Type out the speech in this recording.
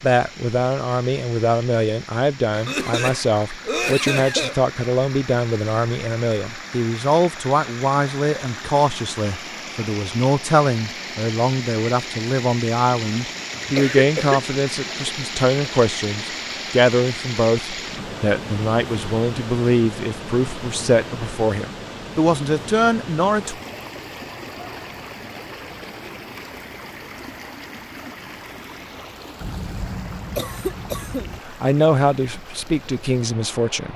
that without an army and without a million, I have done, I myself, what your majesty thought could alone be done with an army and a million. He resolved to act wisely and cautiously, for there was no telling how long they would have to live on the island. He regained confidence at Crispin's tone and questions, gathering from both that the knight was willing to believe if proof were set before him. There wasn't a turn nor a I know how to speak to kings in misfortune.